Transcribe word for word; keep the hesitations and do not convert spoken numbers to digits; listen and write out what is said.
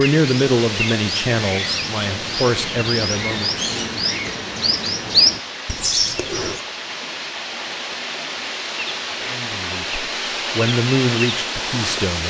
We're near the middle of the many channels, my horse every other moment. When the moon reached the keystone,